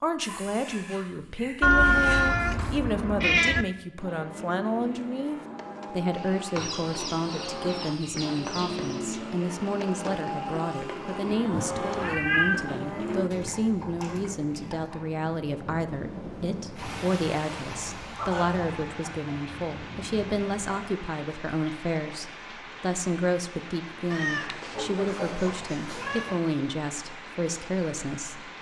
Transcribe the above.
Aren't you glad you wore your pink in the hair, even if Mother did make you put on flannel underneath? They had urged their correspondent to give them his name in confidence, and this morning's letter had brought it, but the name was totally unknown to them, though there seemed no reason to doubt the reality of either it or the address, the latter of which was given in full, if she had been less occupied with her own affairs. Thus engrossed with deep feeling, she would have reproached him, if only in jest, for his carelessness.